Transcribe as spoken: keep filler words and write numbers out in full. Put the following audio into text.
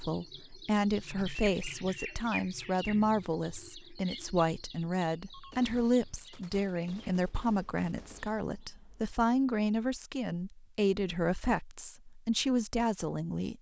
beautiful, and if her face was at times rather marvellous in its white and red, and her lips daring in their pomegranate scarlet, the fine grain of her skin aided her effects, and she was dazzlingly